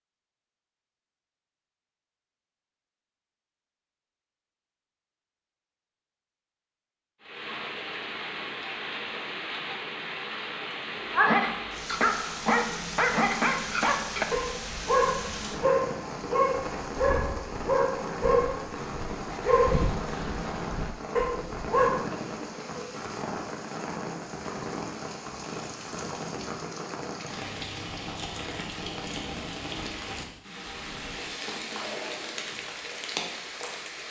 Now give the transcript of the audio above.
(no speech)